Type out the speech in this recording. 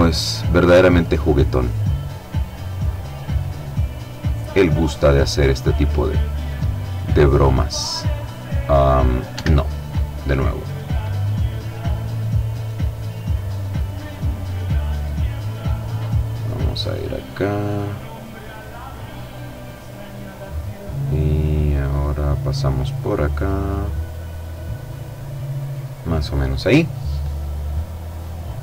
Es verdaderamente juguetón. Él gusta de hacer este tipo de bromas. No, de nuevo. Vamos a ir acá. Y ahora pasamos por acá. Más o menos ahí.